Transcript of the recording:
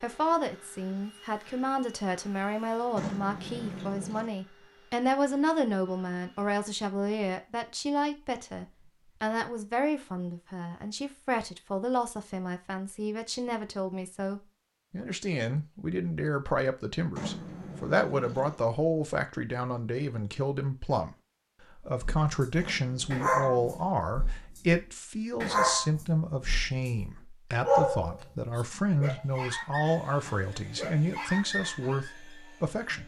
Her father, it seems, had commanded her to marry my lord, the Marquis, for his money. And there was another nobleman, or else a chevalier, that she liked better, and that was very fond of her, and she fretted for the loss of him, I fancy, but she never told me so. You understand, we didn't dare pry up the timbers, for that would have brought the whole factory down on Dave and killed him plumb. Of contradictions we all are, it feels a symptom of shame at the thought that our friend knows all our frailties and yet thinks us worth affection.